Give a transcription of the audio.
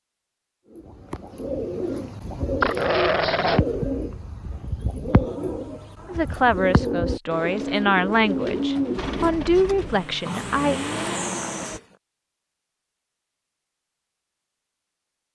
The cleverest ghost stories in our language. On due reflection,